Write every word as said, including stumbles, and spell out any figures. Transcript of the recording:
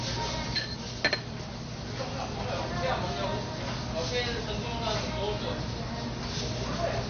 (no speech)